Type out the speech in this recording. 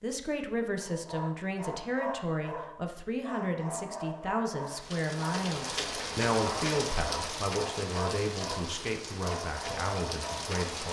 This great river system drains a territory of 360,000 square miles. Now on field power, by which they were able to escape the road back to Arlington,